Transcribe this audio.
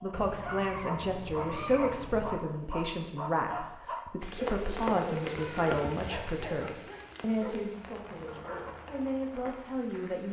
Lecoq's glance and gesture were so expressive of impatience and wrath that the keeper paused in his recital, much perturbed. "I answered sulkily, 'I may as well tell you that you